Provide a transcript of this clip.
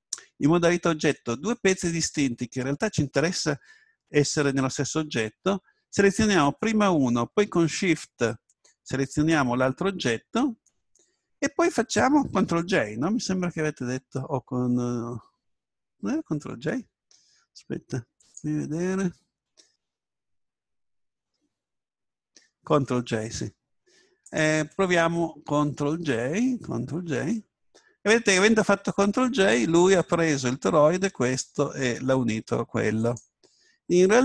in modalità oggetto due pezzi distinti che in realtà ci interessa essere nello stesso oggetto, selezioniamo prima uno, poi con Shift selezioniamo l'altro oggetto e poi facciamo CTRL J, no? Mi sembra che avete detto, o con... non è CTRL J? Aspetta, fammi vedere. CTRL J, sì. Proviamo CTRL J. E vedete che avendo fatto CTRL J, lui ha preso il toroide, questo, e l'ha unito a quello. In realtà